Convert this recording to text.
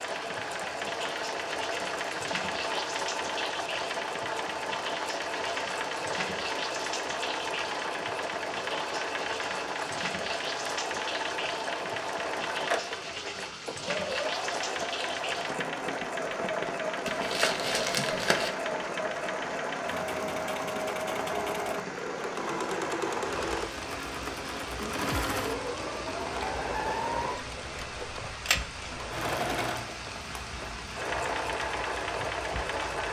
(no speech)